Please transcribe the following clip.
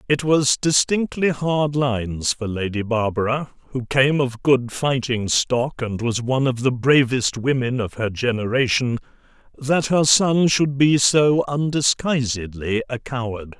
It was distinctly hard lines for Lady Barbara, who came of good fighting stock and was one of the bravest women of her generation, that her son should be so undisguisedly a coward.